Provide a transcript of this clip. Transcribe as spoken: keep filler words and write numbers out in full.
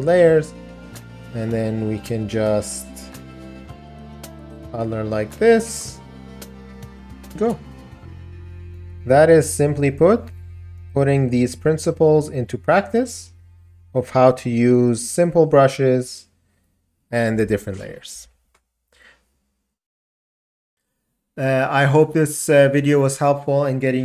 layers, and then we can just color like this. Go. That is simply put, putting these principles into practice of how to use simple brushes and the different layers. Uh, I hope this uh, video was helpful in getting